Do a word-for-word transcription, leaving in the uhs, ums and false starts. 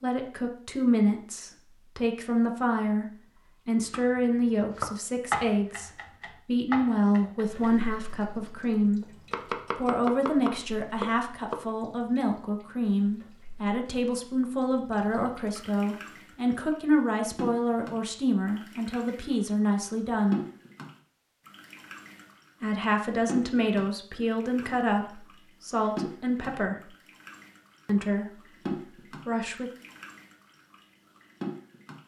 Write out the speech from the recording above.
Let it cook two minutes. Take from the fire and stir in the yolks of six eggs, beaten well with one half cup of cream. Pour over the mixture a half cupful of milk or cream. Add a tablespoonful of butter or Crisco and cook in a rice boiler or steamer until the peas are nicely done. Add half a dozen tomatoes peeled and cut up, salt and pepper. Enter. Brush with